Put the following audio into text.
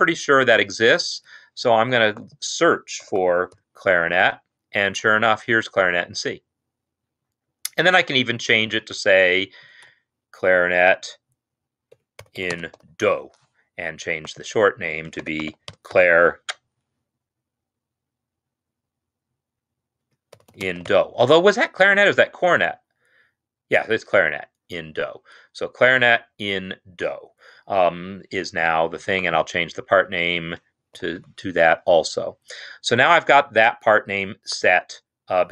pretty sure that exists. So I'm going to search for clarinet, and sure enough, here's clarinet in C. And then I can even change it to say clarinet in Do, and change the short name to be Claire in Do. Although, was that clarinet or was that cornet? Yeah, it's clarinet in Do. So clarinet in Do is now the thing, and I'll change the part name to that also. So now I've got that part name set